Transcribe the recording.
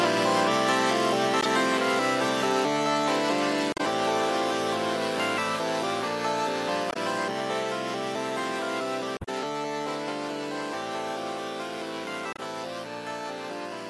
(no speech)